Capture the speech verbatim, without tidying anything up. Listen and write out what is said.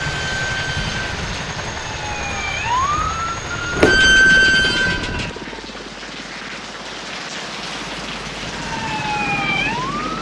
(no speech)